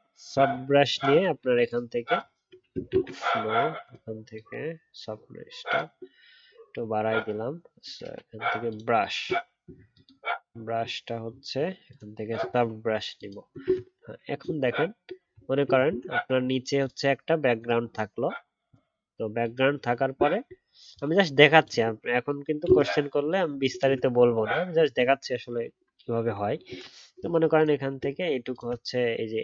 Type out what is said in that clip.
Sub brush নিয়ে আপনার এখান থেকে ফ্লো, এখান থেকে সাব ব্রাশটা একটু বাড়াই দিলাম। এখান থেকে ব্রাশটা হচ্ছে এখান থেকে সাব ব্রাশ নিব। এখন দেখেন, মনে করেন আপনার নিচে হচ্ছে একটা ব্যাকগ্রাউন্ড থাকলো, তো ব্যাকগ্রাউন্ড থাকার পরে আমি জাস্ট দেখাচ্ছি, এখন কিন্তু কোশ্চেন করলে আমি বিস্তারিত বলবো না, আমি জাস্ট দেখাচ্ছি আসলে কিভাবে হয়। তো মনে করেন এখান থেকে এইটুকু হচ্ছে এই যে